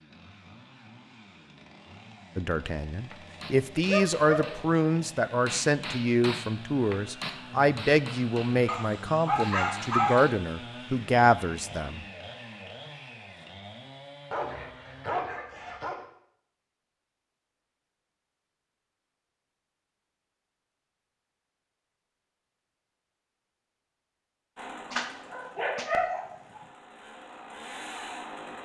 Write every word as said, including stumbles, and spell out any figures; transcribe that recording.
The D'Artagnan. If these are the prunes that are sent to you from Tours, I beg you will make my compliments to the gardener who gathers them.